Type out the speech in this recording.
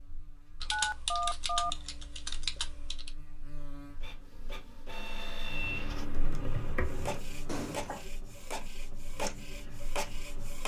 (no speech)